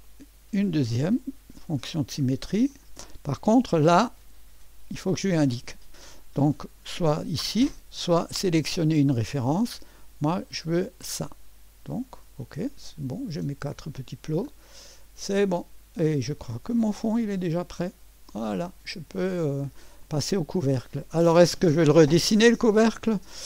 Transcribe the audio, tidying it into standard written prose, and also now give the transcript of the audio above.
une deuxième fonction de symétrie. Par contre, là, il faut que je lui indique. Donc, soit ici, soit sélectionner une référence. Moi, je veux ça. Donc, ok, c'est bon, j'ai mes 4 petits plots. C'est bon. Et je crois que mon fond, il est déjà prêt. Voilà, je peux passer au couvercle. Alors, est-ce que je vais le redessiner, le couvercle ?